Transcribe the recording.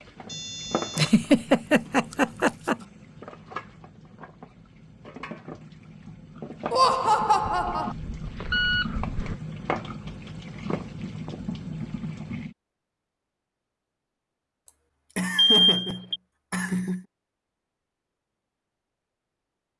(no speech)